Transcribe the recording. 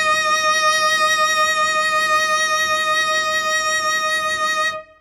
(no speech)